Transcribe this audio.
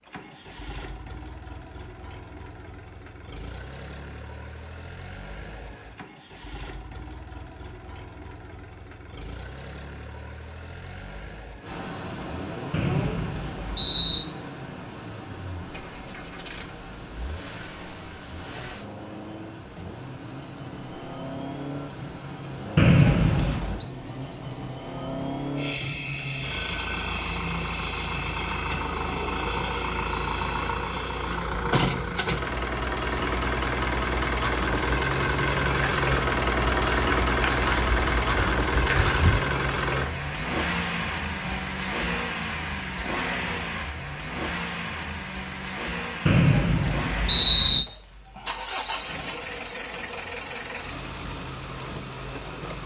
(no speech)